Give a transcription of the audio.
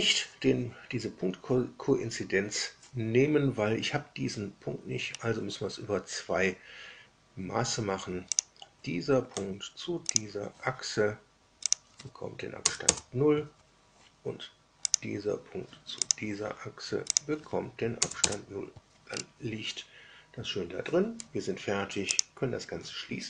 nicht diese Punktkoinzidenz nehmen, weil ich habe diesen Punkt nicht, also müssen wir es über 2 Maße machen. Dieser Punkt zu dieser Achse bekommt den Abstand 0 und dieser Punkt zu dieser Achse bekommt den Abstand 0. Dann liegt das schön da drin. Wir sind fertig, können das Ganze schließen.